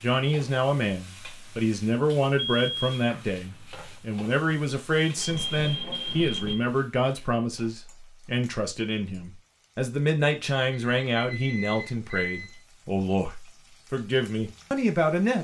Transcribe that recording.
Johnny is now a man, but he has never wanted bread from that day. And whenever he was afraid since then, he has remembered God's promises and trusted in him. As the midnight chimes rang out, he knelt and prayed, "O Lord, forgive me." Funny about Annette.